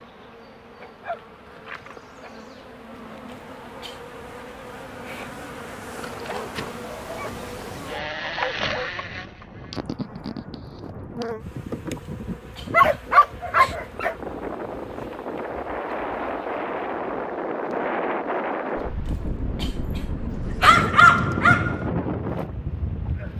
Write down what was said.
(no speech)